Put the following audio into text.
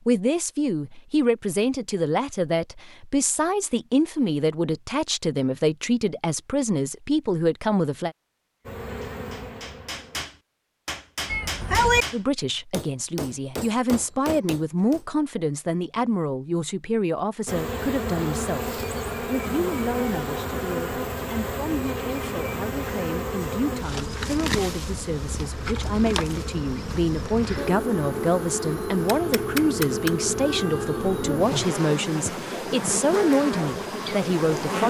With this view, he represented to the latter that, besides the infamy that would attach to them if they treated as prisoners people who had come with a flag, the British against Louisiana. You have inspired me with more confidence than the Admiral, your superior officer, could have done himself. With you alone I wish to deal, and from you also I will claim in due time the reward of the services which I may render to you, being appointed Governor of Galveston, and one of the cruisers being stationed off the port to watch his motions. It so annoyed me that he wrote the following